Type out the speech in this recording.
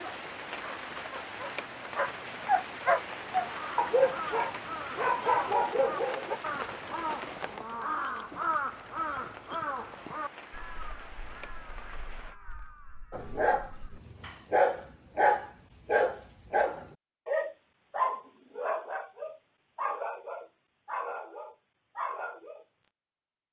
(no speech)